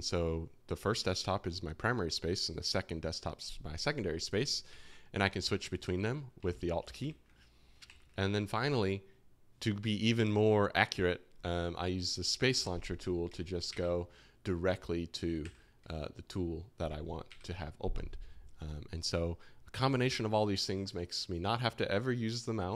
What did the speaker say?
So the first desktop is my primary space and the second desktop's my secondary space, and I can switch between them with the Alt key. And then finally, to be even more accurate, I use the Space Launcher tool to just go directly to the tool that I want to have opened. And so a combination of all these things makes me not have to ever use the mouse.